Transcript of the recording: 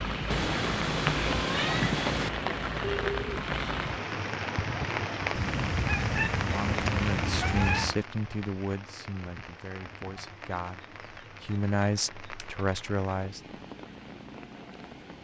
Monotone streams sifting through the woods seemed like the very voice of God, humanized, terrestrialized.